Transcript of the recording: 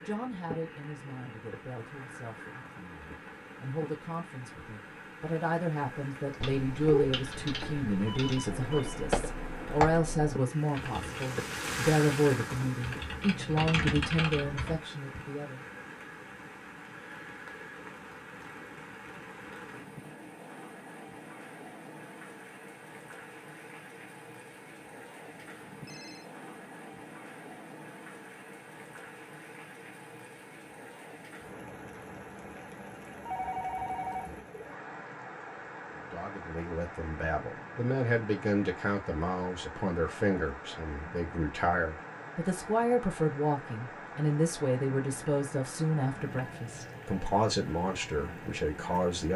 John had it in his mind to get Belle to himself for the community and hold a conference with him, but it either happened that Lady Julia was too keen in her duties as a hostess, or else, as was more possible, Belle avoided the meeting, each longing to be tender and affectionate to the other. Let them babble. The men had begun to count the miles upon their fingers, and they grew tired. But the squire preferred walking, and in this way they were disposed of soon after breakfast. The composite monster, which had caused the